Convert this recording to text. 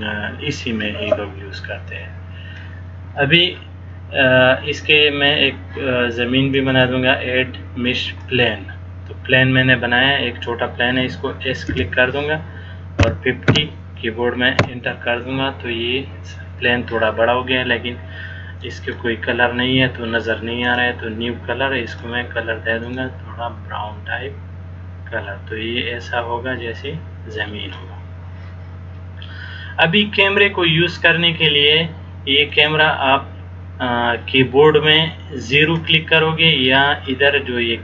इसी में ही लोग यूज़ करते हैं। अभी इसके मैं एक ज़मीन भी बना दूंगा, ऐड मेश प्लेन। तो प्लेन मैंने बनाया, एक छोटा प्लेन है, इसको एस क्लिक कर दूंगा और 50 कीबोर्ड में इंटर कर दूंगा। तो ये प्लेन थोड़ा बड़ा हो गया है, लेकिन इसके कोई कलर नहीं है तो नज़र नहीं आ रहा है। तो न्यू कलर, इसको मैं कलर दे दूंगा थोड़ा ब्राउन टाइप कलर। तो ये ऐसा होगा जैसे ज़मीन होगा। अभी कैमरे को यूज़ करने के लिए ये कैमरा आप कीबोर्ड में 0 क्लिक करोगे या इधर जो ये